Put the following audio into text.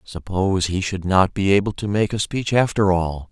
Suppose he should not be able to make a speech after all.